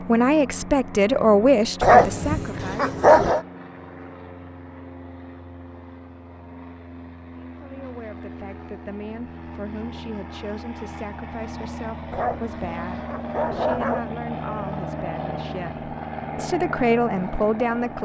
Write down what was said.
when I expected or wished for the sacrifice. Fully aware of the fact that the man for whom she had chosen to sacrifice herself was bad, she had not learned all his badness yet. To the cradle and pulled down the